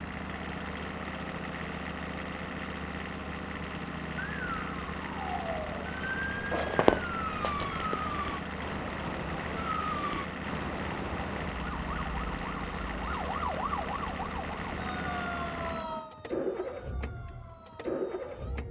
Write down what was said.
(no speech)